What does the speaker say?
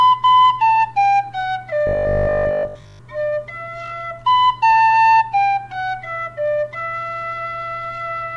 (no speech)